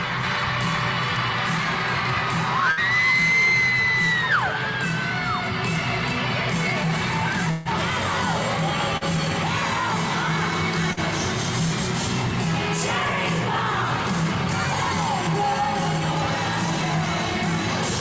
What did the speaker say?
(no speech)